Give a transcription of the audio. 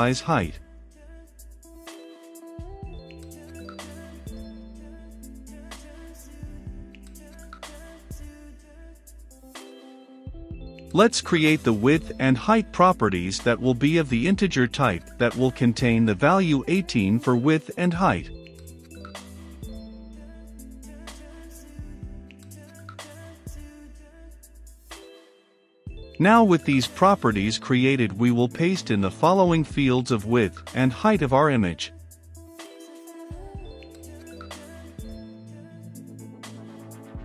height. Let's create the width and height properties that will be of the integer type that will contain the value 18 for width and height. Now with these properties created, we will paste in the following fields of width and height of our image.